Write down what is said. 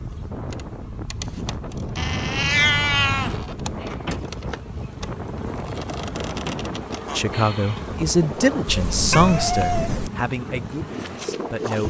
Chicago is a diligent songster, having a good voice but no